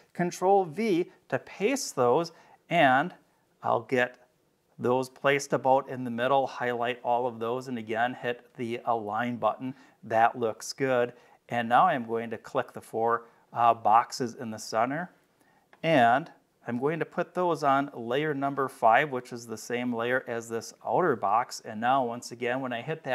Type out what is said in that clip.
Control-V to paste those, and I'll get those placed about in the middle, highlight all of those, and again, hit the Align button. That looks good. And now I'm going to click the 4 boxes in the center, and I'm going to put those on layer number 5, which is the same layer as this outer box. And now, once again, when I hit that